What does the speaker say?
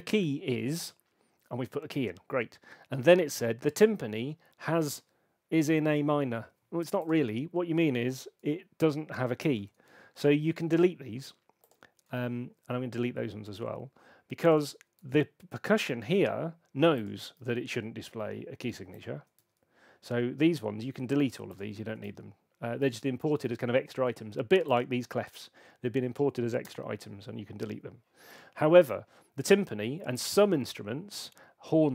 key is, and we've put the key in, great. And then it said the timpani is in A minor. Well, it's not really. What you mean is it doesn't have a key. So you can delete these, and I'm going to delete those ones as well, because the percussion here knows that it shouldn't display a key signature. So these ones, you can delete all of these, you don't need them. They're just imported as kind of extra items, a bit like these clefs. They've been imported as extra items and you can delete them. However, the timpani and some instruments, horn